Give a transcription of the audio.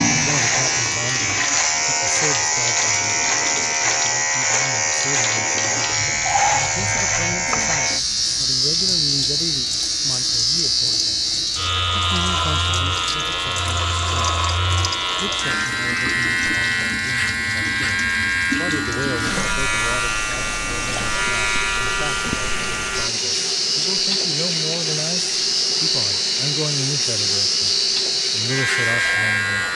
I'm going in this other direction. And you'll set off along there.